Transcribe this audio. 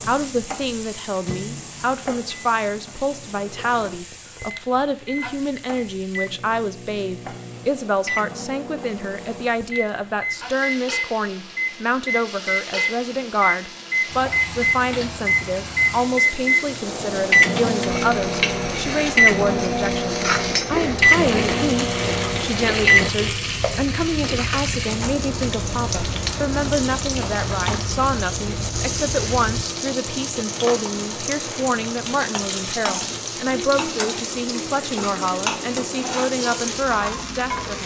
Out of the thing that held me, out from its fires pulsed vitality, a flood of inhuman energy in which I was bathed. Isabel's heart sank within her at the idea of that stern Miss Corny mounted over her as resident guard; but, refined and sensitive, almost painfully considerate of the feelings of others, she raised no word of objection. "I am tired of him," she gently answered, "and coming into the house again made me think of papa." I remembered nothing of that ride, saw nothing, except that once, through the peace enfolding me, pierced warning that Martin was in peril, and I broke through to see him clutching Norhala, and to see floating up in her eyes death for him.